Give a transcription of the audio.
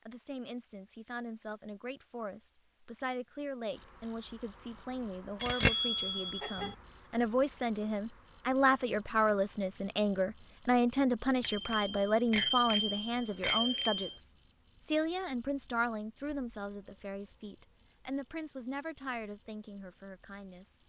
At the same instant he found himself in a great forest, beside a clear lake, in which he could see plainly the horrible creature he had become, and a voice said to him: "I laugh at your powerlessness and anger, and I intend to punish your pride by letting you fall into the hands of your own subjects." Celia and Prince Darling threw themselves at the Fairy's feet, and the Prince was never tired of thanking her for her kindness.